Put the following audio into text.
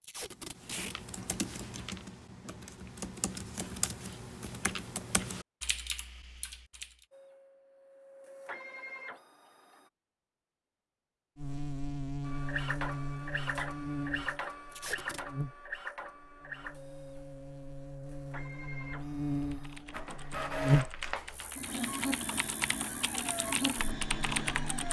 (no speech)